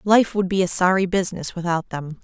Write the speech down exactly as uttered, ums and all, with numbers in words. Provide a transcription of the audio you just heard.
Life would be a sorry business without them.